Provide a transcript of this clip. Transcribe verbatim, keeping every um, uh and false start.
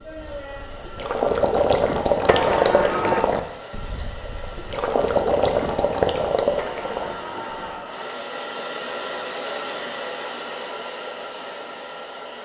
(no speech)